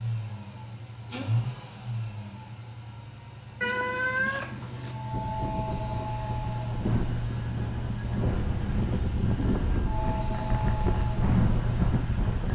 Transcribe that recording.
(no speech)